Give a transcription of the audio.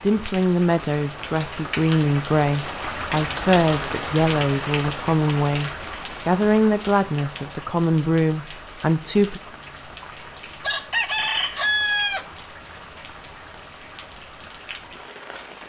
Dimpling the meadows, grassy green and grey, High furze that yellows all the common way, Gathering the gladness of the common brew, And two